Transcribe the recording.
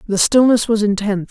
The stillness was intense,